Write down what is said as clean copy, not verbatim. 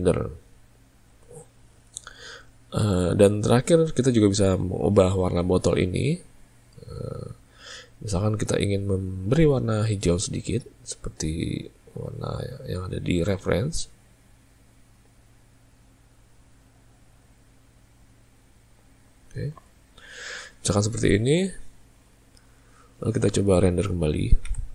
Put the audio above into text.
Dan terakhir kita juga bisa mengubah warna botol ini. Misalkan kita ingin memberi warna hijau sedikit seperti warna yang ada di reference. Oke. Misalkan seperti ini. Lalu kita coba render kembali.